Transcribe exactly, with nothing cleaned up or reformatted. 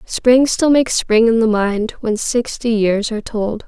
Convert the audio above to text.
Spring still makes spring in the mind when sixty years are told.